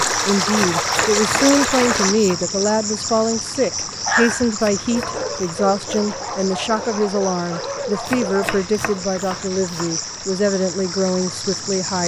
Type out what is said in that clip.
Indeed, it was soon plain to me that the lad was falling sick, hastened by heat, exhaustion, and the shock of his alarm. The fever predicted by Dr. Livesey was evidently growing swiftly higher.